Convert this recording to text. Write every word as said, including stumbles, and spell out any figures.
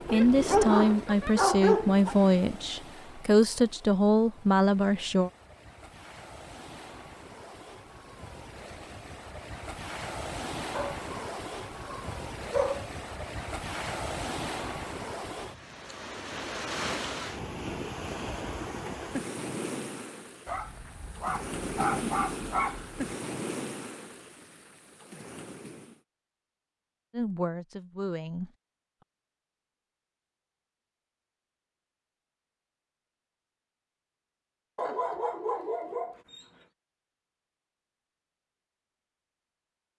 In this time I pursued my voyage, coasted the whole Malabar shore. The words of wooing.